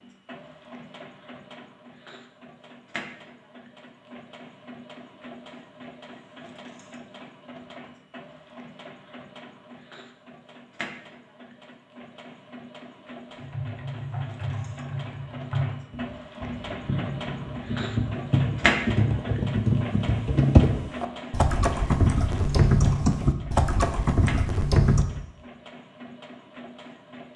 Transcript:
(no speech)